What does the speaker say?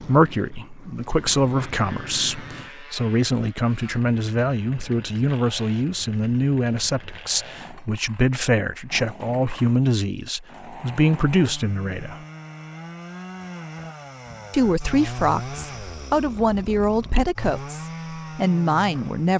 Mercury, the quicksilver of commerce, so recently come to tremendous value through its universal use in the new antiseptics, which bid fair to check all human disease, was being produced in Nareda. 2 or 3 frocks out of one of your old petticoats, and mine were never